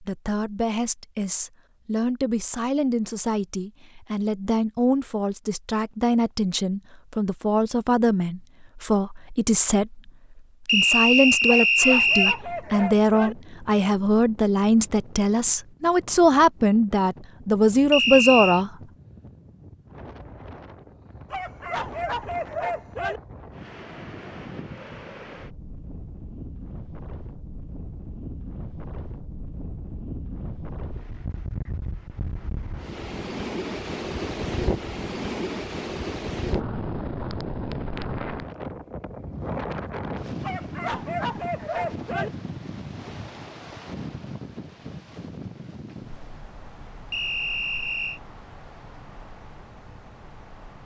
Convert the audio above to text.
The third behest is learn to be silent in society and let thine own faults distract thine attention from the faults of other men. For it is said, in silence dwelleth safety, and thereon I have heard the lines that tell us. Now it so happened that the Wazir of Bassorah